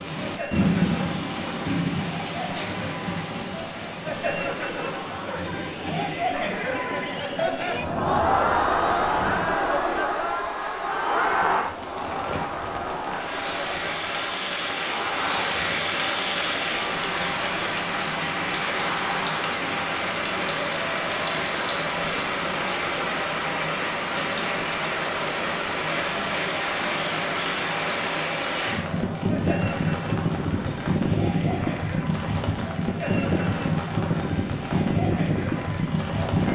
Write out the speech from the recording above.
(no speech)